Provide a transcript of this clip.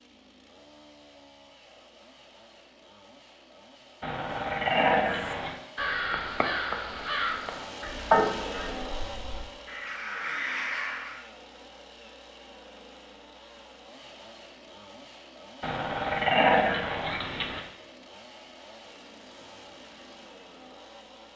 (no speech)